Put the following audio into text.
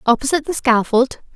Opposite the scaffold,